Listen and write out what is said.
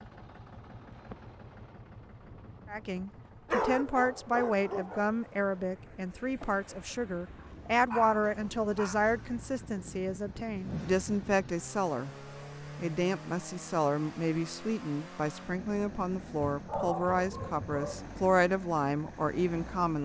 Packing. To 10 parts by weight of gum arabic and 3 parts of sugar, add water until the desired consistency is obtained. Disinfect a cellar. A damp, messy cellar may be sweetened by sprinkling upon the floor pulverized copperas, chloride of lime, or even common